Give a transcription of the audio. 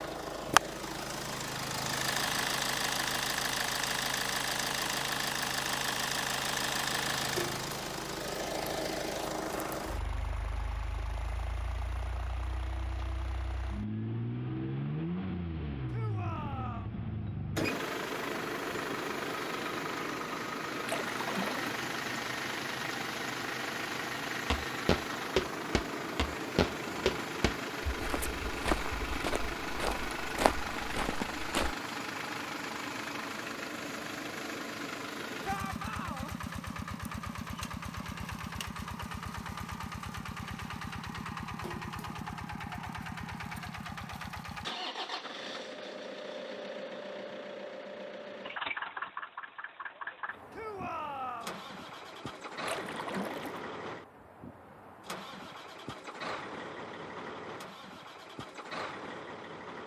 (no speech)